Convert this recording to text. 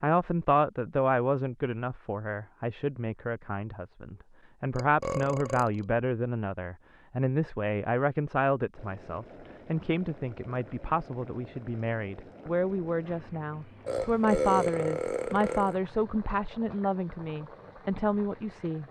I often thought that though I wasn't good enough for her, I should make her a kind husband, and perhaps know her value better than another, and in this way I reconciled it to myself, and came to think it might be possible that we should be married. Where we were just now, where my father is, my father so compassionate and loving to me, and tell me what you see.